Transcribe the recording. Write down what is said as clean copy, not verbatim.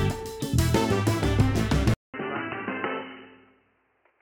(no speech)